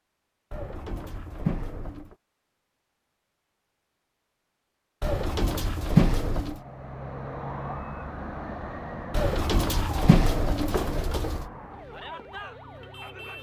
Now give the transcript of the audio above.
(no speech)